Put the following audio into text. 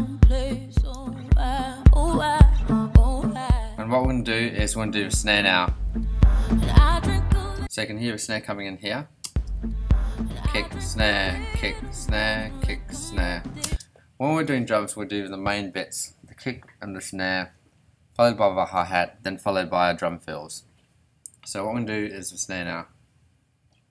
And what we're going to do is we're going to do a snare now. So you can hear a snare coming in here. Kick, snare, kick, snare, kick, snare. When we're doing drums, we'll do the main bits, the kick and the snare, followed by the hi-hat, then followed by our drum fills. So what we're going to do is the snare now.